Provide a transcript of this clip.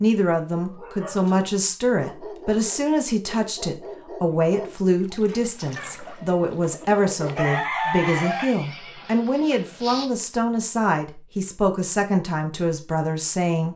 Neither of them could so much as stir it. But as soon as he touched it, away it flew to a distance, though it was ever so big as a hill. And when he had flung the stone aside, he spoke a second time to his brothers, saying,